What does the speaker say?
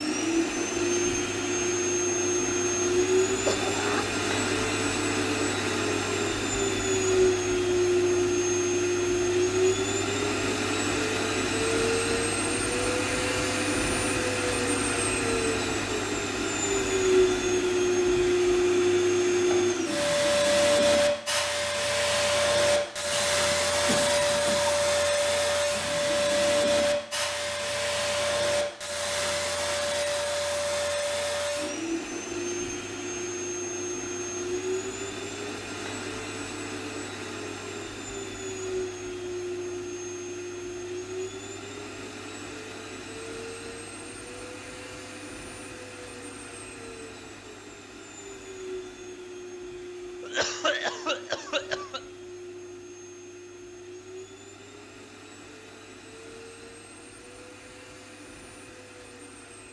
(no speech)